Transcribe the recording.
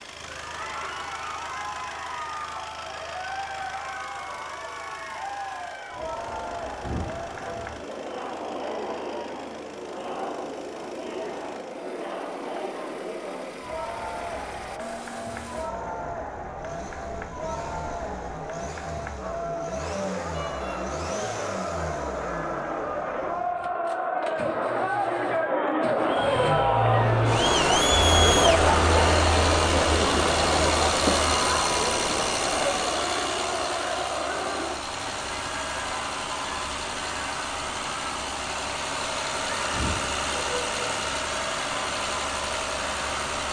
(no speech)